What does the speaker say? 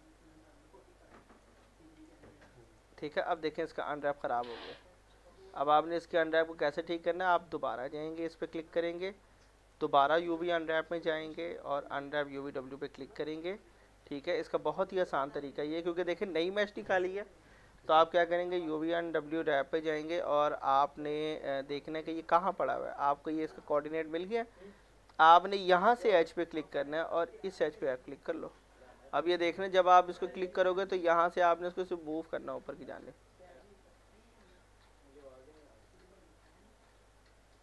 ठीक है। अब देखें इसका अनरैप ख़राब हो गया। अब आपने इसके अनरैप को कैसे ठीक करना है, आप दोबारा जाएंगे, इस पर क्लिक करेंगे, दोबारा यूवी अनरैप में जाएंगे और अनरैप UVW पे क्लिक करेंगे। ठीक है, इसका बहुत ही आसान तरीका ये, क्योंकि देखें नई मैश निकाली है, तो आप क्या करेंगे, UV UNW रैप पे जाएंगे और आपने देखना है कि ये कहाँ पड़ा हुआ है। आपको ये इसका कोऑर्डिनेट मिल गया, आपने यहाँ से H पे क्लिक करना है और इस H पे आप क्लिक कर लो। अब ये देखना, जब आप इसको क्लिक करोगे तो यहाँ से आपने इसको सिर्फ मूव करना ऊपर की जाने।